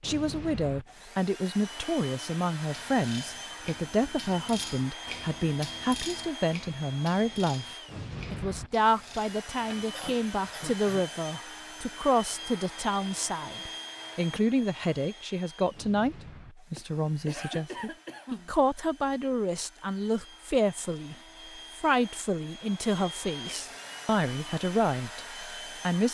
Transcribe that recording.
She was a widow, and it was notorious among her friends that the death of her husband had been the happiest event in her married life. It was dark by the time they came back to the river to cross to the town side. Including the headache she has got tonight, Mr. Romsey suggested. He caught her by the wrist and looked fearfully, frightfully into her face. Mary had arrived, and Miss